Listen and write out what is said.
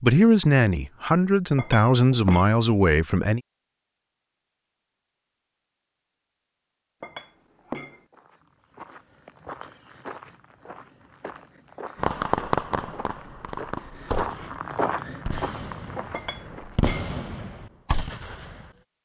But here is Nanny, hundreds and thousands of miles away from any...